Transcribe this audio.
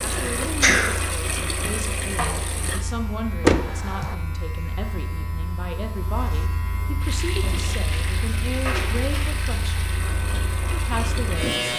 And some wondering if it's not being taken every evening by everybody, he proceeded to say with an air of grave reflection, he passed away